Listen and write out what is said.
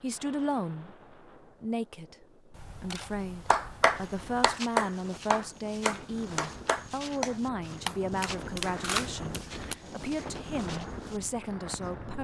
He stood alone, naked and afraid, like the first man on the first day of evil. Elwooded mind to be a matter of congratulation appeared to him for a second or so